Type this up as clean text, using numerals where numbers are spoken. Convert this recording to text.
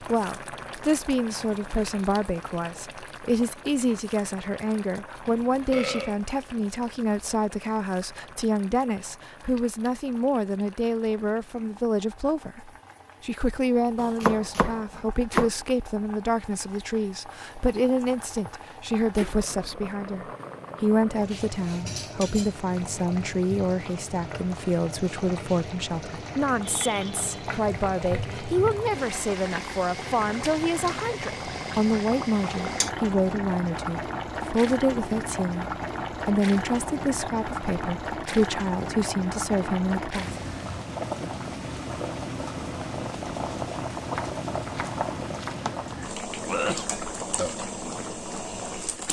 Well, this being the sort of person Barbaik was, it is easy to guess at her anger when one day she found Tephany talking outside the cowhouse to young Dennis, who was nothing more than a day laborer from the village of Plover. She quickly ran down the nearest path, hoping to escape them in the darkness of the trees, but in an instant she heard their footsteps behind her. He went out of the town, hoping to find some tree or haystack in the fields which would afford him shelter. "Nonsense!" cried Barbaik. "He will never save enough for a farm till he is 100. On the white margin, he wrote a line or two, folded it without sealing, and then entrusted this scrap of paper to a child who seemed to serve him in the capacity.